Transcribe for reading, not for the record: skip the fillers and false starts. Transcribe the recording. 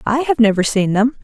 I have never seen them.